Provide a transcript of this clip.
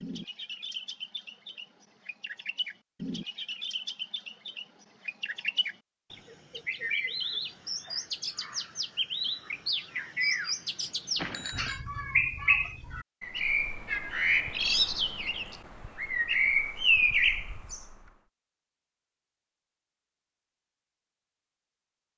(no speech)